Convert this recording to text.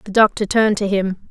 The doctor turned to him.